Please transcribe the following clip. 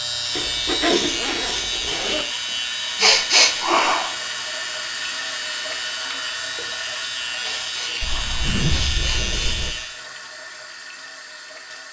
(no speech)